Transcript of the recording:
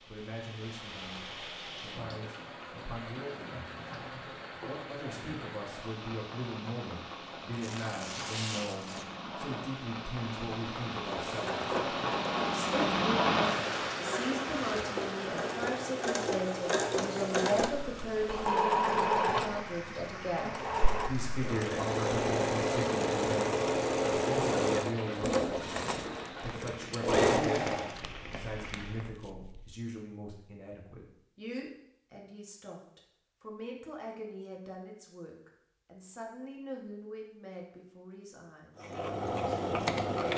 with imagination and fire upon the earth. What others think of us would be a little moment, be it not, when so deeply tinged what we think of ourselves. Seized the martini at 5 seconds later, and was on the left of preparing the carpet at the gap. These figures are besides being mythical, is usually most inadequate. And he stopped, for mental agony had done its work, and suddenly Nahum went mad before his eyes.